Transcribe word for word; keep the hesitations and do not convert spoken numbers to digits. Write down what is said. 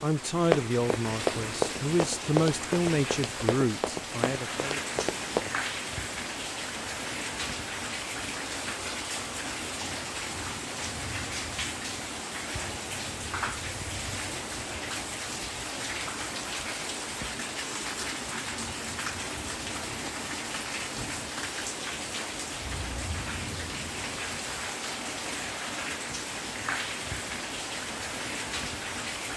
I'm tired of the old Marquis, who is the most ill-natured brute I ever played.